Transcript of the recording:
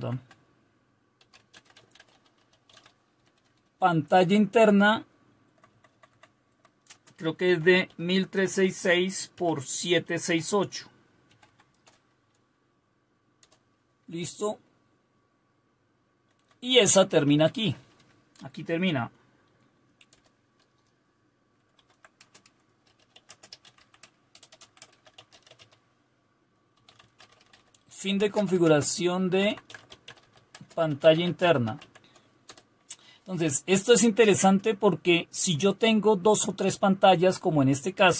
Pantalla interna, creo que es de 1366 por 768. Listo. Y esa termina aquí. Aquí termina. Fin de configuración de pantalla interna. Entonces, esto es interesante porque si yo tengo 2 o 3 pantallas, como en este caso,